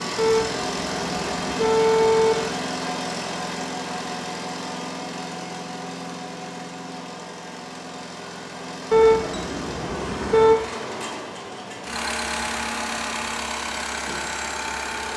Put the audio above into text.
(no speech)